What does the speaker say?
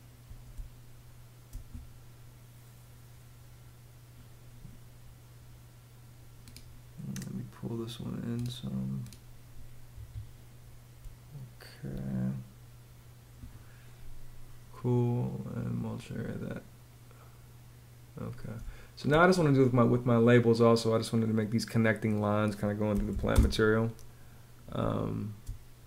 Let me pull this one in some. Okay. Cool, and multi-area that. Okay. So now I just want to do with my labels also. I just wanted to make these connecting lines kind of going through the plant material.